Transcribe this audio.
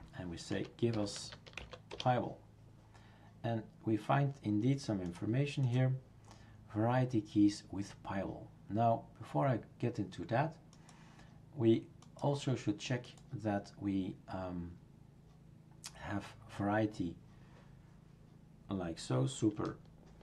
and we say give us Bible. And we find indeed some information here, variety keys with Bible. Now, before I get into that, we also should check that we have variety like so, super